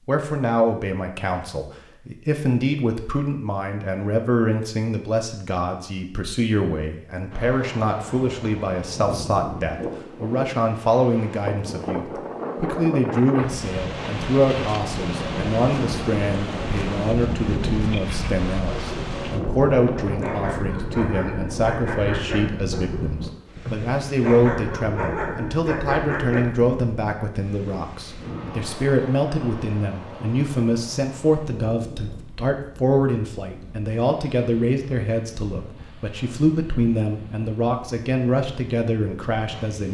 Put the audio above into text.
Wherefore now obey my counsel. If indeed with prudent mind and reverencing the blessed gods ye pursue your way, and perish not foolishly by a self-sought death, or rush on following the guidance of youth. Quickly they drew in sail, and threw out hawsers, and along the strand paid honor to the tomb of Sthenelus, and poured out drink offerings to him, and sacrificed sheep as victims. But as they rowed, they trembled, until the tide returning drove them back within the rocks. Their spirit melted within them, and Euphemus sent forth the dove to dart forward in flight, and they all together raised their heads to look. But she flew between them, and the rocks again rushed together and crashed as they